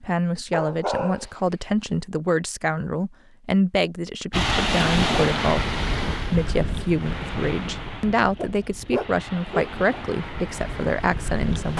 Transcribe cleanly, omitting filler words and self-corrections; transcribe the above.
Pan Musyalevich at once called attention to the word scoundrel, and begged that it should be put down in protocol. Mitya fumed with rage. It turned out that they could speak Russian quite correctly, except for their accent in some